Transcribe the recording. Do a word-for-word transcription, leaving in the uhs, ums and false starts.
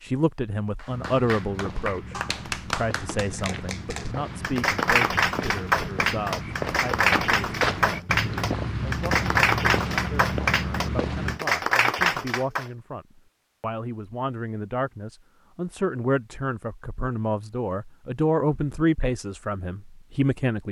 She looked at him with unutterable reproach, tried to say something, but could not speak or consider but resolved to hide her face with her hand. I was walking about ten o'clock, and I seemed to be walking in front. While he was wandering in the darkness, uncertain where to turn for Kapernaum's door, a door opened three paces from him. He mechanically